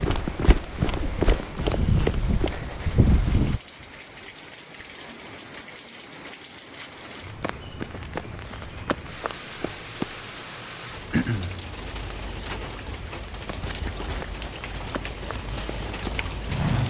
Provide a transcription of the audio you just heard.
(no speech)